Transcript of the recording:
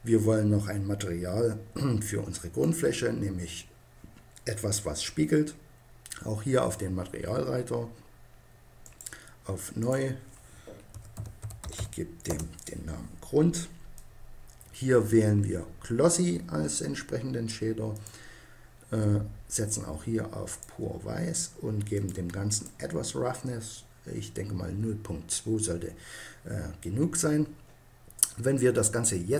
Wir wollen noch ein Material für unsere Grundfläche, nämlich etwas, was spiegelt. Auch hier auf den Materialreiter, auf Neu. Ich gebe dem den Namen Grund. Hier wählen wir Glossy als entsprechenden Shader, setzen auch hier auf Pur Weiß und geben dem Ganzen etwas Roughness. Ich denke mal 0.2 sollte genug sein. Wenn wir das Ganze jetzt